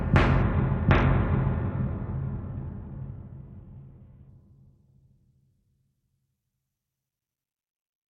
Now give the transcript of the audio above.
(no speech)